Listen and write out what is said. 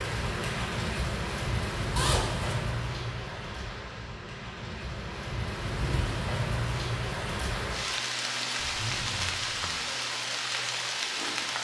(no speech)